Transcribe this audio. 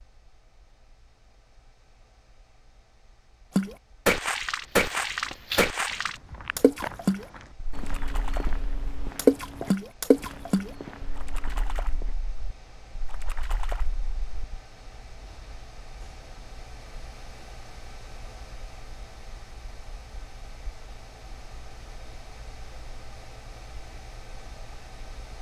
(no speech)